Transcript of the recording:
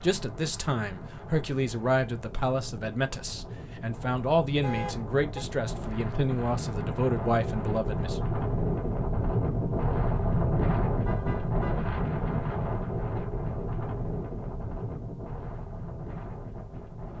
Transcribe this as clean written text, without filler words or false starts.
Just at this time Hercules arrived at the palace of Admetus, and found all the inmates in great distress for the impending loss of the devoted wife and beloved mistress.